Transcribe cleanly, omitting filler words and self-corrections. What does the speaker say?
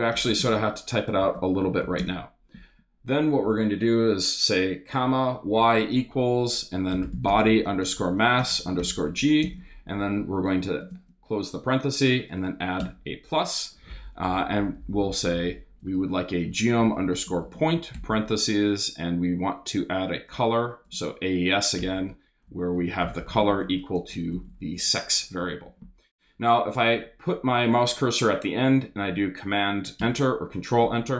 I actually sort of have to type it out a little bit right now. Then what we're going to do is say comma y equals and then body underscore mass underscore g, and then we're going to close the parenthesis and then add a plus, and we'll say we would like a geom underscore point parentheses, and we want to add a color, so AES again, where we have the color equal to the sex variable. Now, if I put my mouse cursor at the end and I do Command Enter or Control Enter,